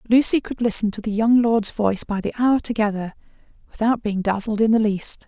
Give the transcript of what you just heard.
Lucy could listen to the young lord's voice by the hour together, without being dazzled in the least.